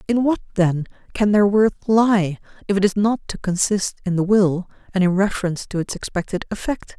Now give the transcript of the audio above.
In what, then, can their worth lie, if it is not to consist in the will, and in reference to its expected effect?